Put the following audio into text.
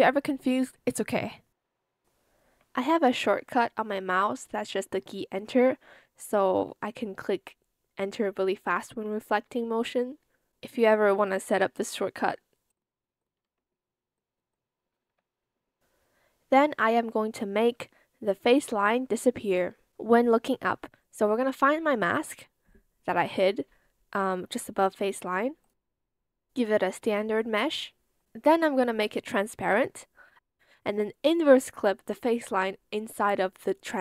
you're ever confused, it's okay. I have a shortcut on my mouse that's just the key Enter, so I can click Enter really fast when reflecting motion. If you ever want to set up this shortcut. Then I am going to make the face line disappear when looking up. So we're going to find my mask that I hid just above face line. Give it a standard mesh. Then I'm going to make it transparent. And then inverse clip the face line inside of the